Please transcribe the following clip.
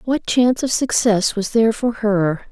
What chance of success was there for her